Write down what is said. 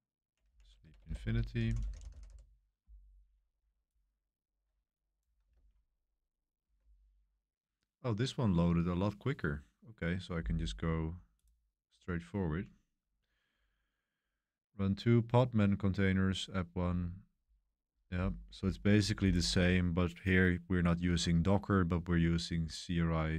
Sleep Infinity. Oh, this one loaded a lot quicker. Okay, so I can just go straight forward. Run 2 Podman containers, app 1. Yeah, so it's basically the same, but here we're not using Docker, but we're using CRI